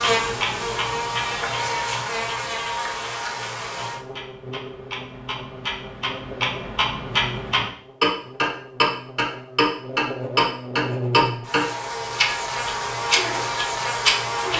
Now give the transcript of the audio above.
(no speech)